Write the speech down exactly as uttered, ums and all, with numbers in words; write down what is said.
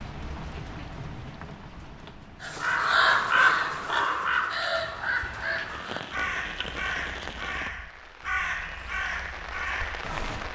(no speech)